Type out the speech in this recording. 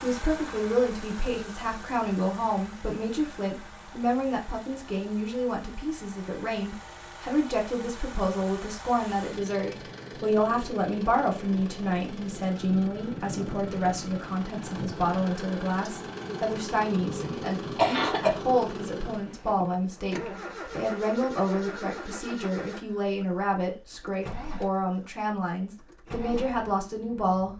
He was perfectly willing to be paid his half-crown and go home, but Major Flint, remembering that Puffin's game usually went to pieces if it rained, had rejected this proposal with the scorn that it deserved. "Well, you'll have to let me borrow from you tonight," he said genially, as he poured the rest of the contents of his bottle into the glass. Either stymies, and each had holed his opponent's ball by mistake. They had wrangled over the correct procedure if you lay in a rabbit scrape or on the tram lines. The Major had lost a new ball,